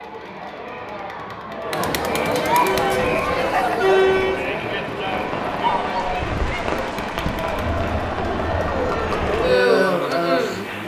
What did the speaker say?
(no speech)